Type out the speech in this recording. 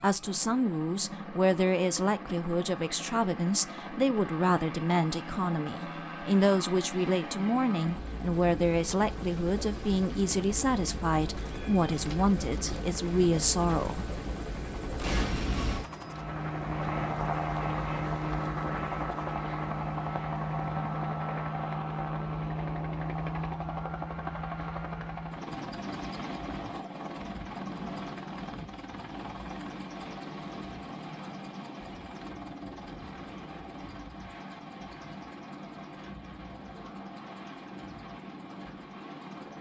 As to some rules, where there is likelihood of extravagance, they would rather demand economy. In those which relate to mourning, and where there is likelihood of being easily satisfied, what is wanted is real sorrow.